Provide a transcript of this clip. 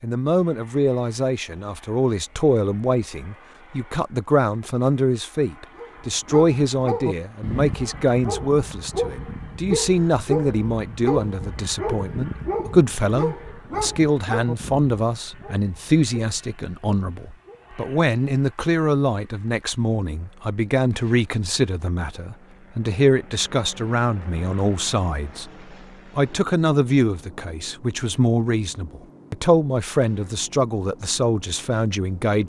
In the moment of realization, after all his toil and waiting, you cut the ground from under his feet, destroy his idea and make his gains worthless to him. Do you see nothing that he might do under the disappointment? A good fellow, a skilled hand, fond of us, and enthusiastic and honourable. But when, in the clearer light of next morning, I began to reconsider the matter, and to hear it discussed around me on all sides, I took another view of the case, which was more reasonable. I told my friend of the struggle that the soldiers found you engaged